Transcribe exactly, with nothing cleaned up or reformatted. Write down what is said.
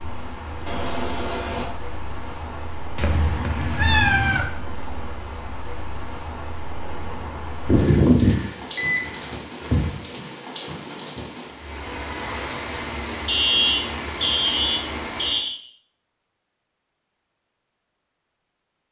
(no speech)